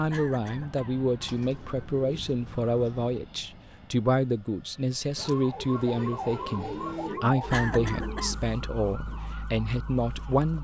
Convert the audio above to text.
plan arrived that we were to make preparation for our voyage, to buy the goods necessary to the undertaking. I found they had spent all, and had not one